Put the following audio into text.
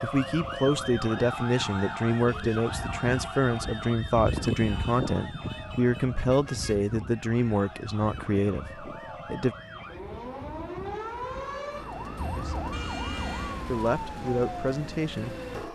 If we keep closely to the definition that dream work denotes the transference of dream thoughts to dream content, we are compelled to say that the dream work is not creative. To left without presentation